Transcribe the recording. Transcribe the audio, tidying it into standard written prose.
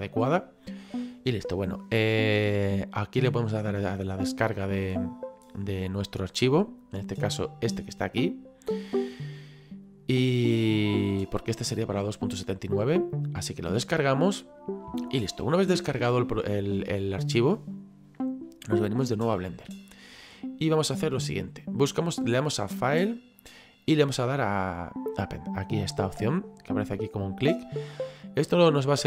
adecuada. Y listo. Bueno, aquí le podemos dar a la descarga de nuestro archivo. En este caso, este que está aquí. Y porque este sería para 2.79. Así que lo descargamos. Y listo. Una vez descargado el archivo, nos venimos de nuevo a Blender. Y vamos a hacer lo siguiente. Le damos a File y le vamos a dar a Append. Aquí esta opción que aparece aquí como un clic. Esto nos va a